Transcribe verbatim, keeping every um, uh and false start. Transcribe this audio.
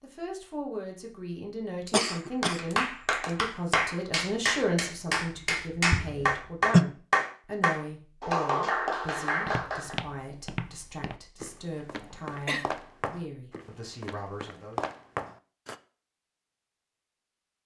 The first four words agree in denoting something given and deposited as an assurance of something to be given, paid, or done. Annoy, bore, busy, disquiet, distract, disturb, tired, weary. The sea robbers of those.